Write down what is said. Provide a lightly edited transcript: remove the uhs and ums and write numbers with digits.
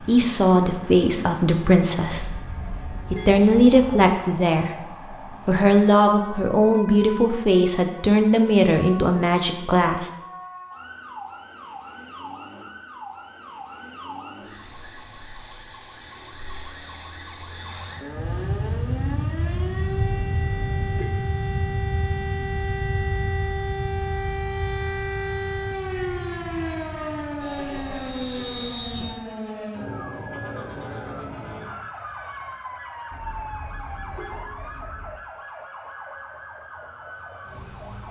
he saw the face of the princess, eternally reflected there, for her love of her own beautiful face had turned the mirror into a magic glass.